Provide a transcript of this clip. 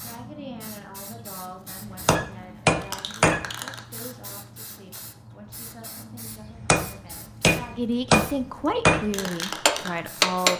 Raggedy Ann and all the dolls then went to bed, and Raggedy just dozed off to sleep when she felt something gently on her bed. Raggedy can think quite clearly, cried all